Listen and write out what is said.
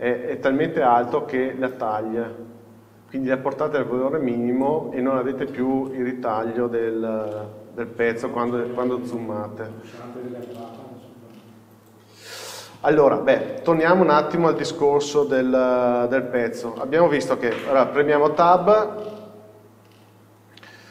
è talmente alto che la taglia, quindi la portate al valore minimo e non avete più il ritaglio del pezzo quando zoomate. Allora, torniamo un attimo al discorso del pezzo. Abbiamo visto che, premiamo Tab,